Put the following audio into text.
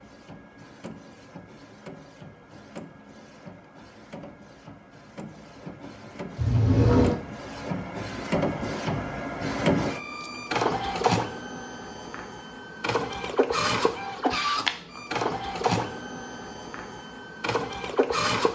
(no speech)